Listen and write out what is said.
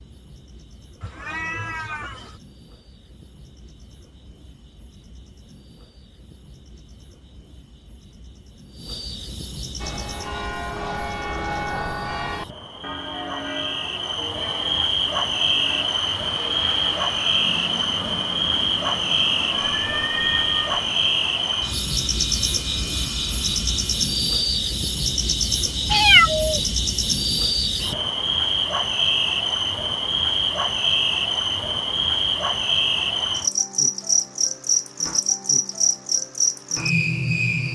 (no speech)